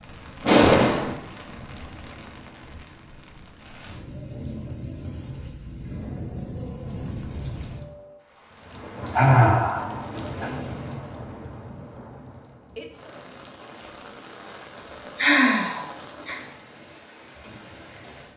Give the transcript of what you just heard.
(no speech)